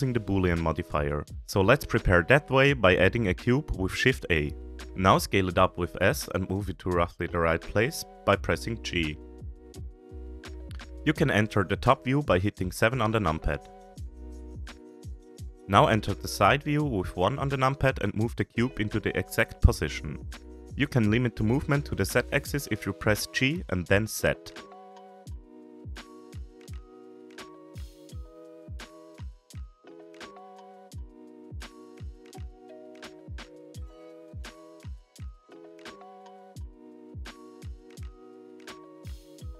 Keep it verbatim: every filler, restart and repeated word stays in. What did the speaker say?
using the Boolean modifier. So let's prepare that way by adding a cube with Shift A. Now scale it up with S and move it to roughly the right place by pressing G. You can enter the top view by hitting seven on the numpad. Now enter the side view with one on the numpad and move the cube into the exact position. You can limit the movement to the Z axis if you press G and then Z.